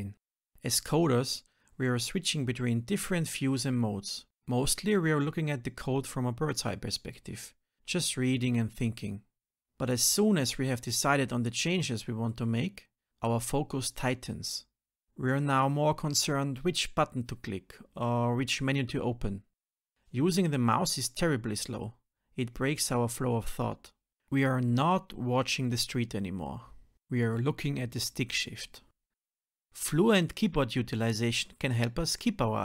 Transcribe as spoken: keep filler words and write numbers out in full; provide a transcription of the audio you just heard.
As coders, we are switching between different views and modes. Mostly we are looking at the code from a bird's eye perspective, just reading and thinking. But as soon as we have decided on the changes we want to make, our focus tightens. We are now more concerned which button to click or which menu to open. Using the mouse is terribly slow. It breaks our flow of thought. We are not watching the street anymore. We are looking at the stick shift. Fluent keyboard utilization can help us keep our